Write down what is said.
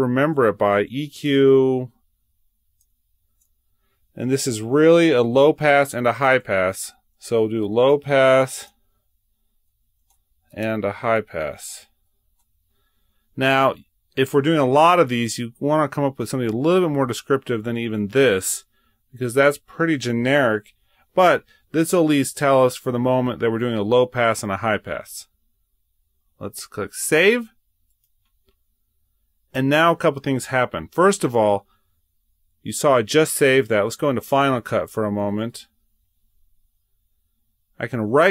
remember it by, EQ, and this is really a low pass and a high pass. So we'll do low pass and a high pass. Now, if we're doing a lot of these, you want to come up with something a little bit more descriptive than even this, because that's pretty generic. But this will at least tell us for the moment that we're doing a low pass and a high pass. Let's click Save. And now a couple things happen. First of all, you saw I just saved that. Let's go into Final Cut for a moment. I can right